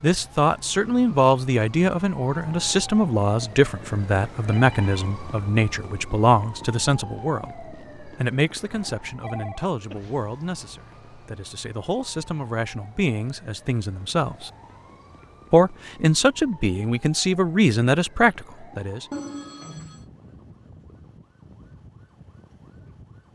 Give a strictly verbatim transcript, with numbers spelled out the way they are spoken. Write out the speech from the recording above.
This thought certainly involves the idea of an order and a system of laws different from that of the mechanism of nature which belongs to the sensible world, and it makes the conception of an intelligible world necessary, that is to say, the whole system of rational beings as things in themselves. For in such a being we conceive a reason that is practical, that is,